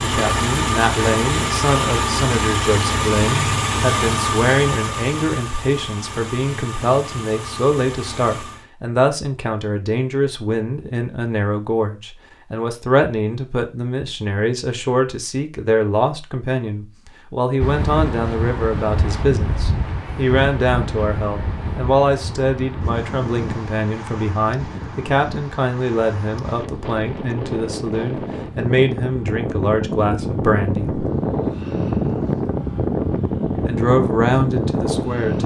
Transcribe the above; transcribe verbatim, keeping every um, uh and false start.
Captain Matt Lane, son of Senator Joseph Lane, had been swearing in anger and patience for being compelled to make so late a start, and thus encounter a dangerous wind in a narrow gorge, and was threatening to put the missionaries ashore to seek their lost companion. While he went on down the river about his business, he ran down to our help, and while I steadied my trembling companion from behind, the captain kindly led him up the plank into the saloon, and made him drink a large glass of brandy, and drove round into the square